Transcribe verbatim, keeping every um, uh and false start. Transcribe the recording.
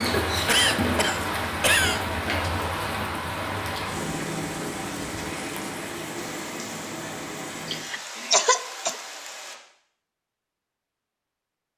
(no speech)